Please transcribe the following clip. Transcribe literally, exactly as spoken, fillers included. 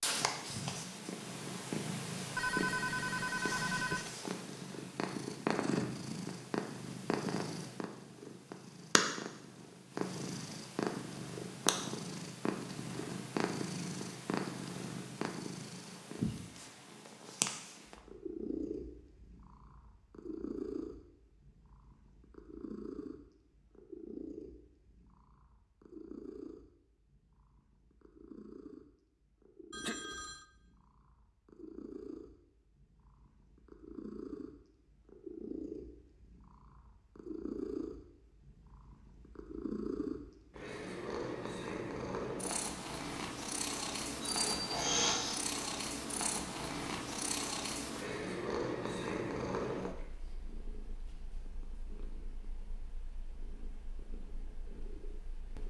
(no speech)